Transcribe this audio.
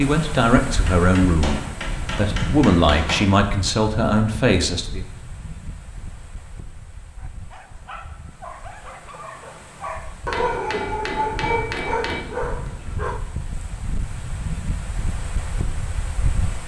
She went direct to her own room, that, womanlike, she might consult her own face as to the...